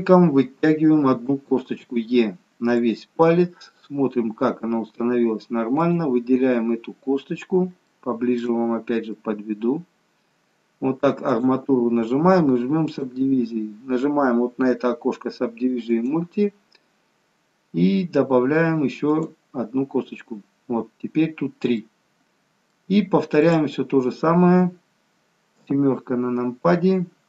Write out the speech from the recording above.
Вытягиваем одну косточку Е на весь палец. Смотрим, как она установилась нормально. Выделяем эту косточку. Поближе вам опять же подведу. Вот так арматуру нажимаем и жмем Subdivision. Нажимаем вот на это окошко Subdivision Multi. И добавляем еще одну косточку. Вот, теперь тут 3. И повторяем все то же самое. Семерка на нампаде.